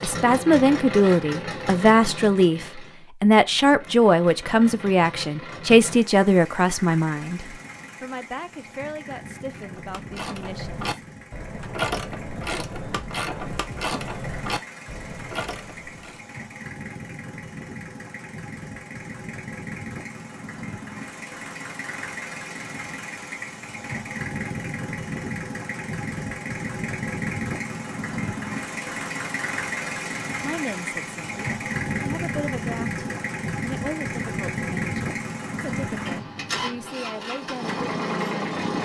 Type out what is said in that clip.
a spasm of incredulity, a vast relief, and that sharp joy which comes of reaction chased each other across my mind. For my back had fairly got stiffened about these munitions. Said Cindy. I have a bit of a draft here, and it wasn't difficult to manage it. So difficult, for you see I had laid down a bit